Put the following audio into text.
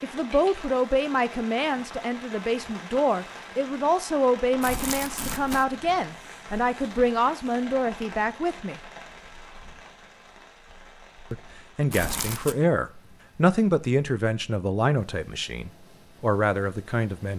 If the boat would obey my commands to enter the basement door, it would also obey my commands to come out again, and I could bring Ozma and Dorothy back with me. And gasping for air. Nothing but the intervention of the linotype machine, or rather of the kind of men